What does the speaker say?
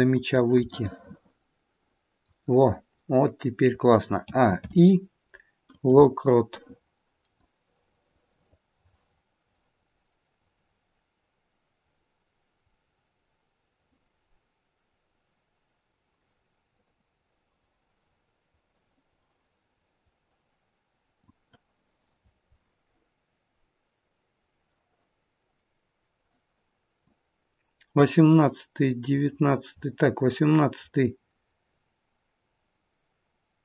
мяча выйти. Во, вот теперь классно. И локрот. Восемнадцатый, 19-й, так, 18-й.